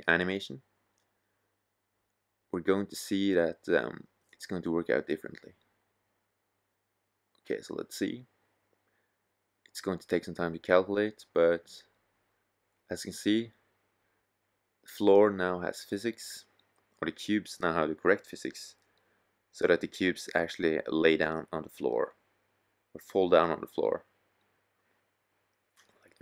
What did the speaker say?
animation, we're going to see that it's going to work out differently. Okay, so let's see. It's going to take some time to calculate, but as you can see, the floor now has physics, or the cubes now have the correct physics, so that the cubes actually lay down on the floor, or fall down on the floor.